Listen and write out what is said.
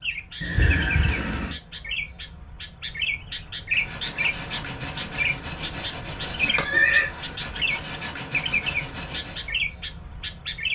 (no speech)